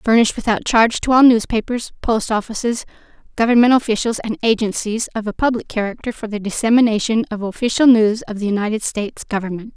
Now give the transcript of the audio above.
furnished without charge to all newspapers, post offices, governmental officials, and agencies of a public character for the dissemination of official news of the United States government.